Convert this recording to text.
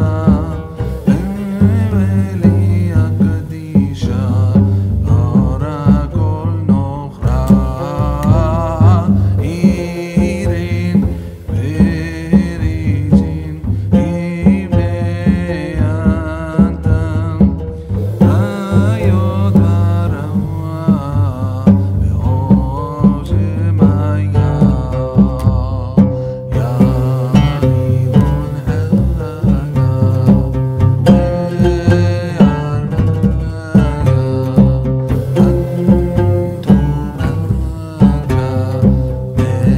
(no speech)